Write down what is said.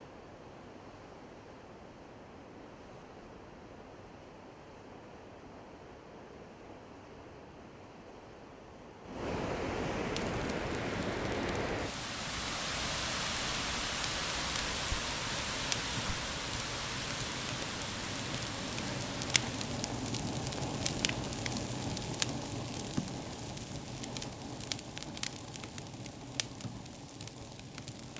(no speech)